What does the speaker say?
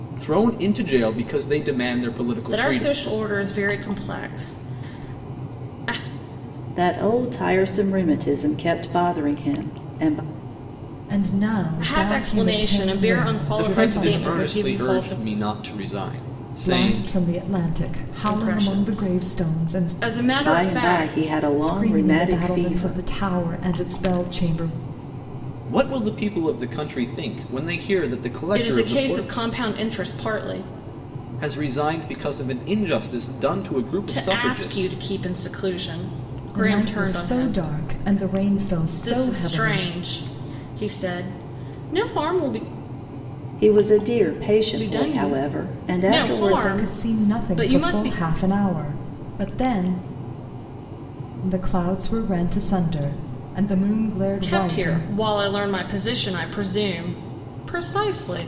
thrown into jail because they demand their political freedom. Our social order is very complex. That old tiresome rheumatism kept bothering him, and now half explanation, a bare unqualified statement would give you false. Me not to resign. Lost from the Atlantic, howling among the gravestones, and as a matter of fact, he had a long rheumatic fever. Of the tower and its bell chamber. What will the people of the country think when they hear that the collector of the port... It is a case of compound interest, partly. ...has resigned because of an injustice done to a group of suffragists. To ask you to keep in seclusion. Graham turned on him. So dark, and the rain fell so heavily. This is strange, he said. No harm will be... He was a dear, patient boy, however, and afterwards I could see nothing for full half an hour. But then... the clouds were rent asunder, and the moon glared white. Kept here, while I learn my position, I presume. Precisely.